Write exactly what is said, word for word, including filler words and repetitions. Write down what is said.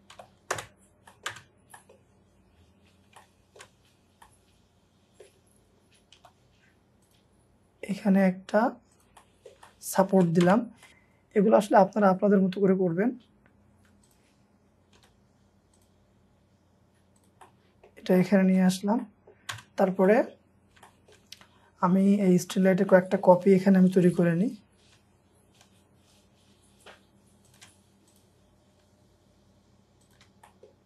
এখানে একটা সাপোর্ট দিলাম। এগুলো আসলে আপনারা আপনাদের মতো করে করবেন। এটা এখানে নিয়ে আসলাম। তারপরে আমি এই স্টিল লাইটের কয়েকটা কপি এখানে আমি তৈরি করে নিই।